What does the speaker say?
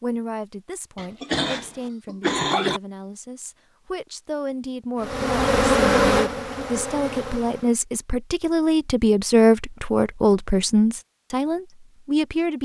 When arrived at this point, abstain from these kinds of analysis, which, though indeed more polite, this delicate politeness is particularly to be observed toward old persons. Silent, we appear to be